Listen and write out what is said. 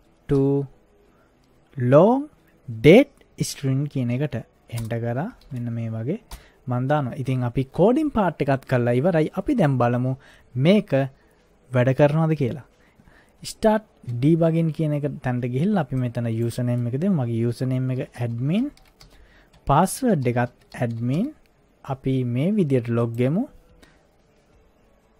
to long date string කියන එකට enter කරා මෙන්න මේ වගේ මම දානවා. ඉතින් අපි coding part එකත් කරලා ඉවරයි. අපි දැන් බලමු මේක වැඩ කරනවද කියලා. start debugging කියන එක තැනට ගිහිල්ලා අපි මෙතන username එක දෙමු. මගේ username එක admin, password එකත් admin. අපි මේ විදියට log ගෙමු.